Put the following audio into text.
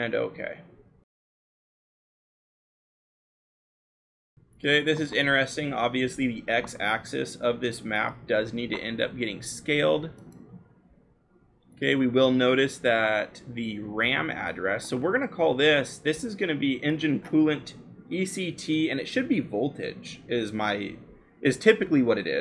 And okay. Okay, this is interesting. Obviously, the x-axis of this map does need to end up getting scaled. Okay, we will notice that the RAM address, so we're going to call this is going to be engine coolant ECT, and it should be voltage is typically what it is.